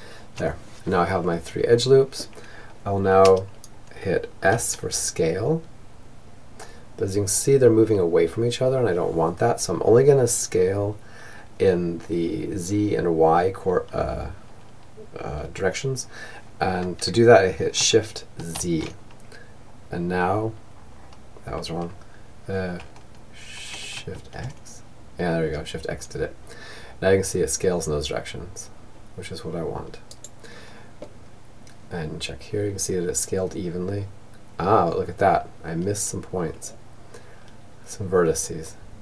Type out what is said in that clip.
There. Now I have my 3 edge loops. I'll now hit S for scale. But as you can see, they're moving away from each other, and I don't want that, so I'm only going to scale in the Z and Y directions. And to do that, I hit Shift Z. And now, that was wrong. Shift X? Yeah, there we go. Shift X did it. Now you can see it scales in those directions, which is what I want. And check here, you can see that it's scaled evenly. Ah, look at that. I missed some points. Some vertices.